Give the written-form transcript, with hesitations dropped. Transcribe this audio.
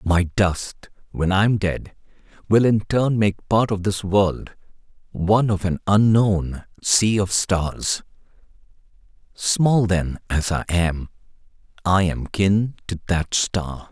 My dust, when I am dead, will in turn make part of this world, one of an unknown sea of stars. Small then as I am kin to that star.